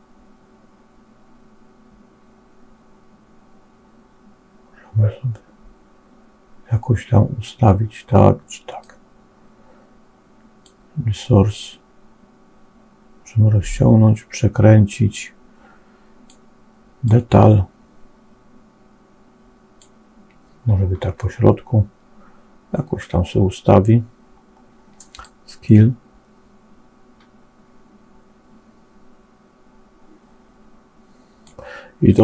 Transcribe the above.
Możemy jakoś tam ustawić tak czy tak. Source możemy rozciągnąć, przekręcić. Detal. Może być tak po środku. Jakoś tam sobie ustawi. Skill. I to